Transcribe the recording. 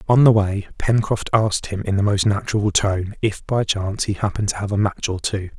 On the way, Pencroft asked him in the most natural tone if by chance he happened to have a match or two.